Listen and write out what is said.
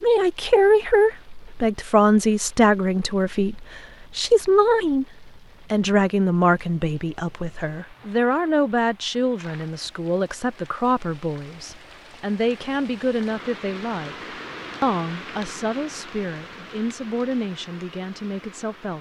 May I carry her? Begged Phronsie, staggering to her feet. She's mine. And dragging the Markin baby up with her. There are no bad children in the school except the Cropper boys, and they can be good enough if they like. A subtle spirit of insubordination began to make itself felt